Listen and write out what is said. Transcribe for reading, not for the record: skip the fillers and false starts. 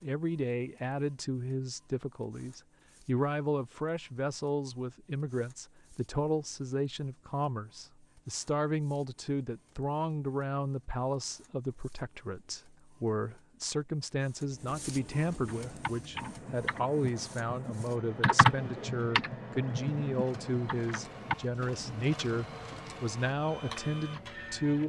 every day added to his difficulties. The arrival of fresh vessels with immigrants, the total cessation of commerce, the starving multitude that thronged around the palace of the Protectorate were circumstances not to be tampered with, which had always found a mode of expenditure congenial to his generous nature, was now attended to